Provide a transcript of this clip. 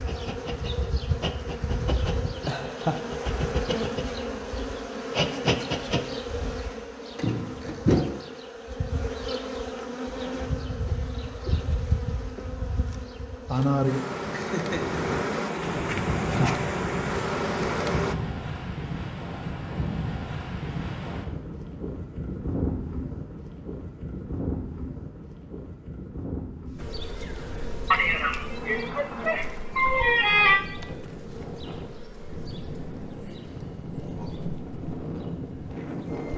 Anari.